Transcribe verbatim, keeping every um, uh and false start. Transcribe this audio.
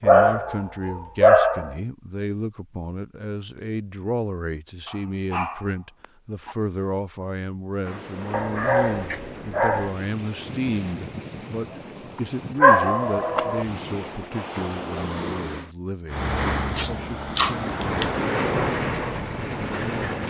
In our country of Gascony they look upon it as a drollery to see me in print. The further off I am read from my own home, the better I am esteemed. But is it reason that, being so particular in my way of living, I should pretend to neglect myself to my own knowledge?